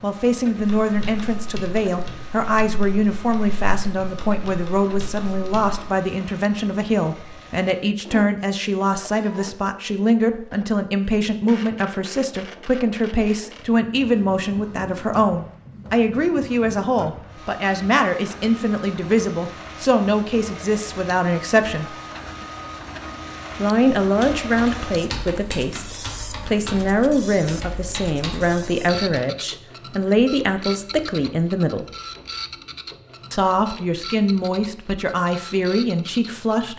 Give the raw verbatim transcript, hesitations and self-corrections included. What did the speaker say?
While facing the northern entrance to the vale, her eyes were uniformly fastened on the point where the road was suddenly lost by the intervention of a hill, and at each turn as she lost sight of the spot she lingered until an impatient movement of her sister quickened her pace to an even motion with that of her own. I agree with you as a whole, but as matter is infinitely divisible, so no case exists without an exception. Line a large round plate with the paste, place a narrow rim of the same round the outer edge, and lay the apples thickly in the middle. Soft, your skin moist, but your eye fiery and cheek flushed,